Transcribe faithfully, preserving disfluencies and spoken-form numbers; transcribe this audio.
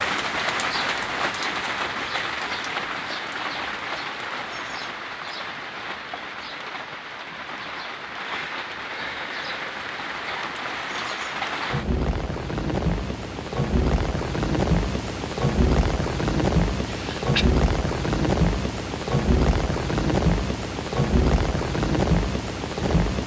(no speech)